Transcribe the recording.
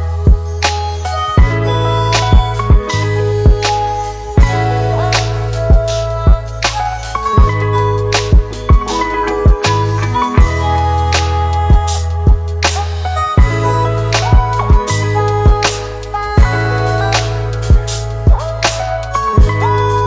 (no speech)